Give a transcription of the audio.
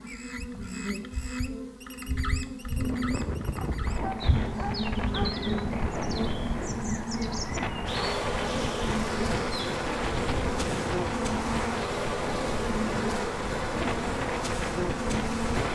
(no speech)